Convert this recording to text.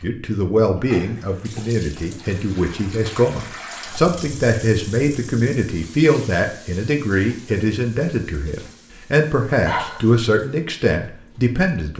to the well-being of the community into which he has gone, something that has made the community feel that, in a degree, it is indebted to him, and perhaps, to a certain extent, dependent